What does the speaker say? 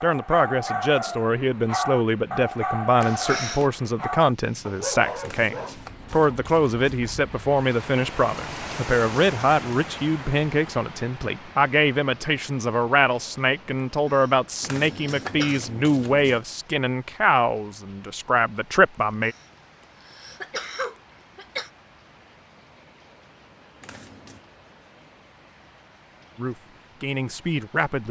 During the progress of Judd's story, he had been slowly but deftly combining certain portions of the contents of his sacks and cans. Toward the close of it, he set before me the finished product, a pair of red-hot, rich-hued pancakes on a tin plate. I gave imitations of a rattlesnake and told her about Snaky McPhee's new way of skinning cows and described the trip I made. Roof, gaining speed rapidly.